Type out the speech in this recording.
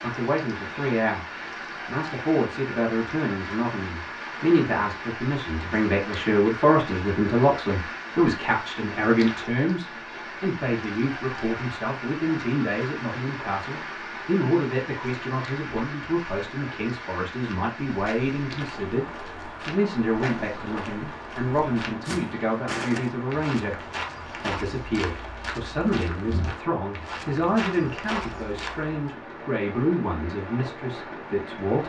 once he waited for 3 hours, Master Ford set about returning to Nottingham, meaning to ask for permission to bring back the Sherwood Foresters with him to Locksley, who was couched in arrogant terms, and bade the youth report himself within 10 days at Nottingham Castle, in order that the question of his appointment to a post in the King's Foresters might be weighed and considered. The messenger went back to Nottingham, and Robin continued to go about the duties of a ranger. He disappeared, for suddenly in the midst of the throng, his eyes had encountered those strange grey-blue ones of Mistress Fitzwalter.